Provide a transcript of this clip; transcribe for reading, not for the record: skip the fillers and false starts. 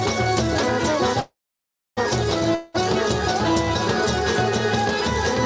(no speech)